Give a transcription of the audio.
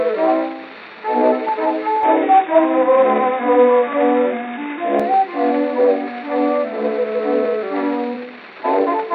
(no speech)